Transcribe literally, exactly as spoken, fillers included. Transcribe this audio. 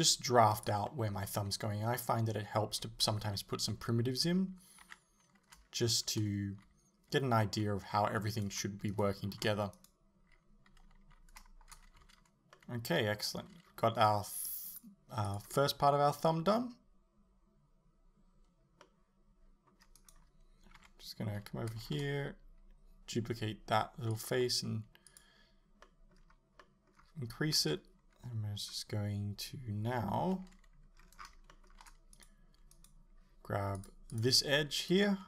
just draft out where my thumb's going. I find that it helps to sometimes put some primitives in just to get an idea of how everything should be working together. Okay, excellent. Got our uh, first part of our thumb done. Just gonna come over here, duplicate that little face and increase it. I'm just going to now grab this edge here